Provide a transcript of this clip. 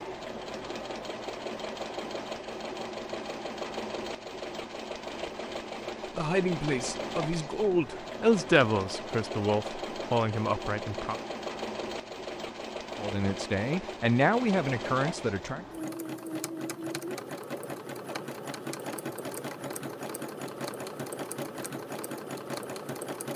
The hiding place of his gold. Those devils, cursed the wolf, holding him upright and proud. In its day, and now we have an occurrence that attracts.